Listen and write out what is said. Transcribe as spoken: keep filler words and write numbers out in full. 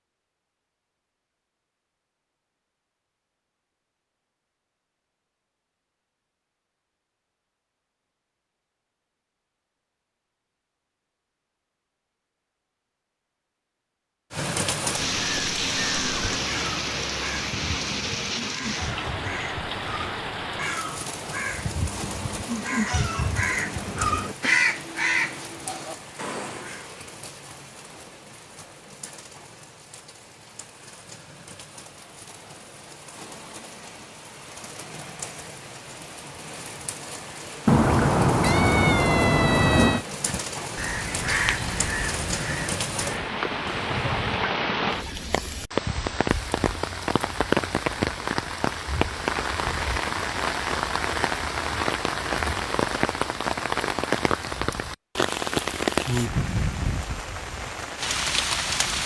(no speech)